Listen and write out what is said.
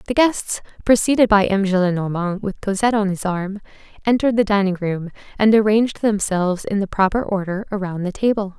The guests, preceded by M. Gillenormand with Cosette on his arm, entered the dining room and arranged themselves in the proper order around the table.